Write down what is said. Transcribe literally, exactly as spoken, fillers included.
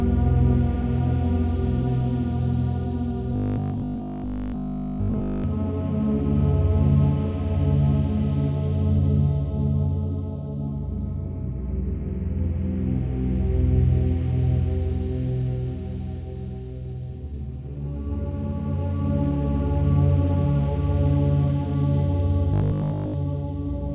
(no speech)